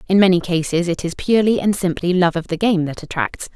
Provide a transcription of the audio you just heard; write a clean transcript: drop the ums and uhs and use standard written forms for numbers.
In many cases, it is purely and simply love of the game that attracts,